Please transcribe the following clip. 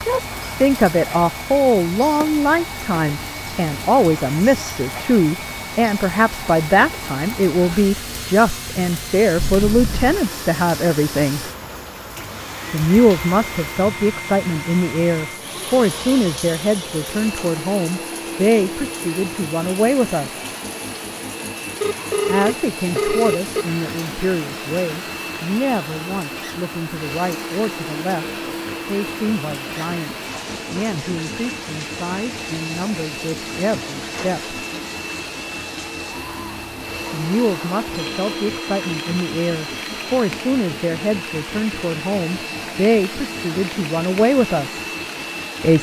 Just think of it, a whole long lifetime, and always a mister too, and perhaps by that time it will be just and fair for the lieutenants to have everything. The mules must have felt the excitement in the air, for as soon as their heads were turned toward home, they proceeded to run away with us. As they came toward us in their imperious way, never once looking to the right or to the left, they seemed like giants, and who increased in size and numbers with every step. The mules must have felt the excitement in the air, for as soon as their heads were turned toward home, they proceeded to run away with us. A